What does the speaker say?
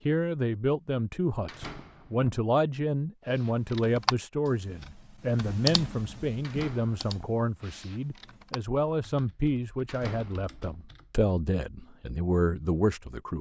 Here they built them 2 huts, one to lodge in and one to lay up their stores in, and the men from Spain gave them some corn for seed, as well as some peas which I had left them. Fell dead, and they were the worst of the crew.